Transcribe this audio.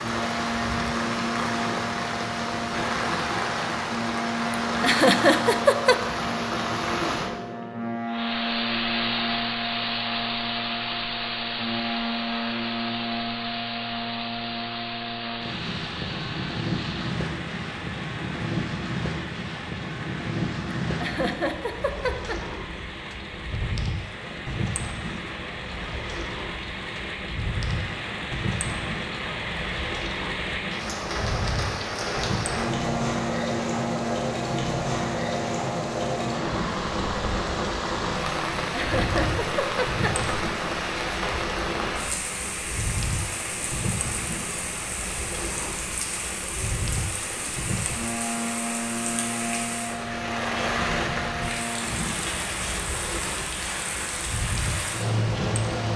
(no speech)